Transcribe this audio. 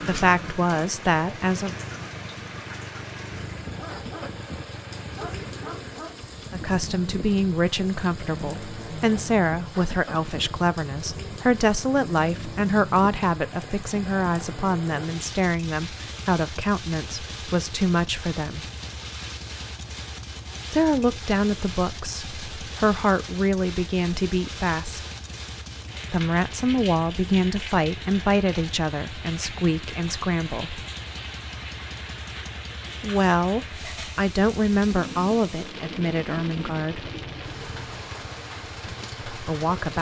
The fact was that as a accustomed to being rich and comfortable, and Sarah, with her elfish cleverness, her desolate life, and her odd habit of fixing her eyes upon them and staring them out of countenance, was too much for them. Sarah looked down at the books. Her heart really began to beat fast. The rats on the wall began to fight and bite at each other and squeak and scramble. "Well, I don't remember all of it," admitted Ermengarde. A walkabout